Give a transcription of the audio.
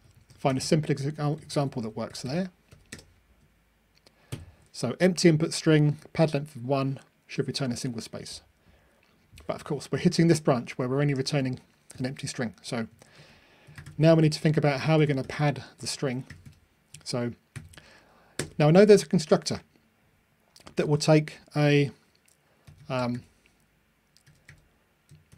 Find a simple example that works there. So empty input string, pad length of 1, should return a single space. But of course, we're hitting this branch where we're only returning an empty string. So now we need to think about how we're going to pad the string. So now I know there's a constructor that will take a